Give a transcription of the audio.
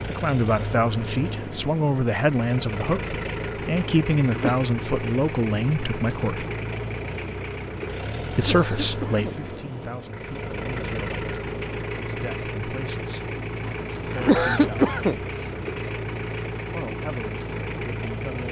I climbed about 1,000 feet, swung over the headlands of the Hook, and keeping in the 1,000-foot local lane, took my course. Its surface lay 15,000 feet below zero height. Its depth in places was very deep. Well, heavily with the